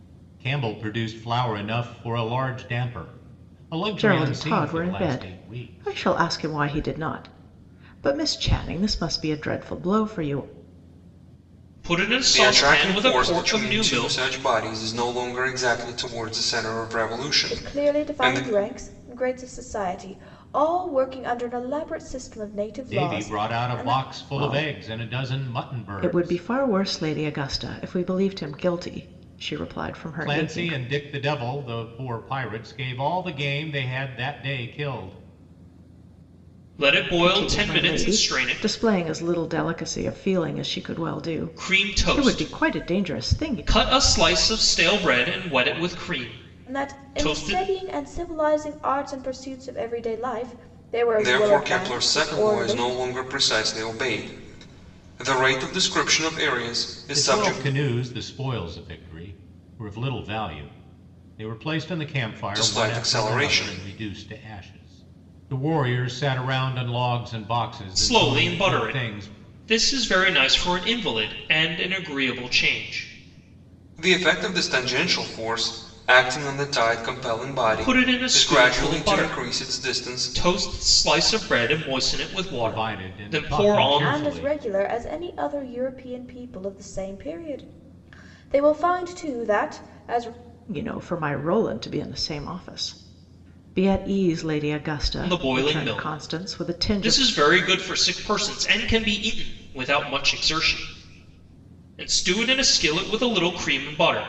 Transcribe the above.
Campbell produced flour enough for a large damper. Gerald and Todd were in bed. I shall ask him why he did not. But, Miss Channing, this must be a dreadful blow for you. Put it in a saucepan with a quart of new milk. Such bodies is no longer exactly towards the center of revolution. With clearly defined ranks and grades of society, all working under an elaborate system of native laws. Davy brought out a box full of eggs and a dozen mutton birds. It would be far worse, Lady Augusta, if we believed him guilty, she replied from her Clancy and Dick the Devil, the poor pirates, gave all the game they had that day killed. Let it boil 10 minutes and strain it. Displaying as little delicacy of feeling as she could well do. Cream toast. It would be quite a dangerous thing. Cut a slice of stale bread and wet it with cream. And that in the studying and civilizing arts and pursuits of everyday life, they were... Therefore Kepler's second law is no longer precisely obeyed. The rate of description of areas is subject... The 12 canoes, the spoils of victory, were of little value. They were placed on the campfire one after another and reduced to ashes. The warriors sat around on logs and boxes. Slowly and buttering. Things. This is very nice for an invalid and an agreeable change. The effect of this tangential force, acting on the tide compelling body, put it in a is gradually to increase its distance. Toast the slice of bread and moisten it with water. Then pour on. And as regular as any other European people of the same period. They will find, too, that, as... You know, for my Roland to be in the same office. Be at ease, Lady Augusta, the boiling milk. Constance, with a tinge This is very good for sick persons, and can be eaten without much exertion. And stew it in a skillet with a little cream and butter.